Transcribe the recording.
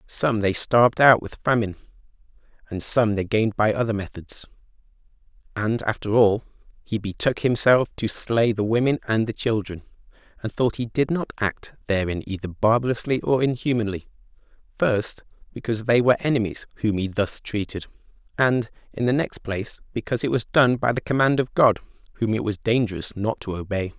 Some they starved out with famine, and some they gained by other methods. And after all, he betook himself to slay the women and the children, and thought he did not act therein either barbarously or inhumanly, first, because they were enemies whom he thus treated, and, in the next place, because it was done by the command of God, whom it was dangerous not to obey.